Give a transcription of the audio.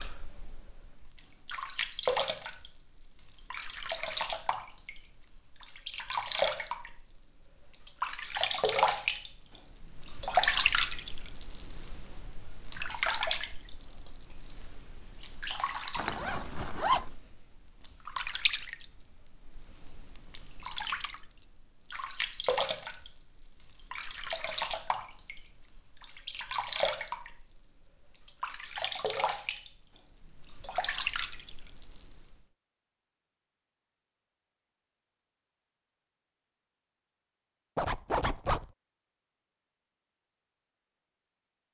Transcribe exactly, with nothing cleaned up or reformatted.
(no speech)